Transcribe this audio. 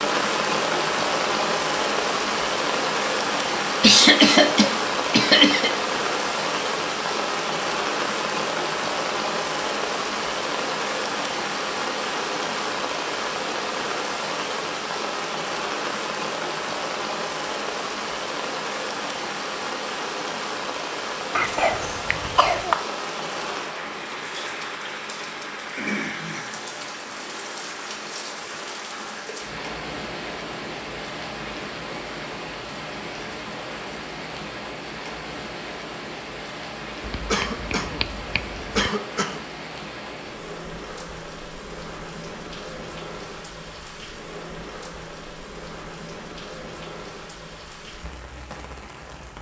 (no speech)